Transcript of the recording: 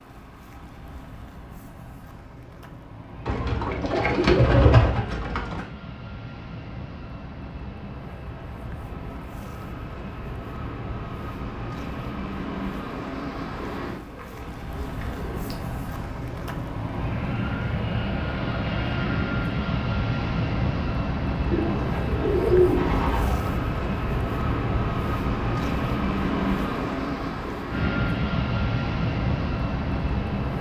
(no speech)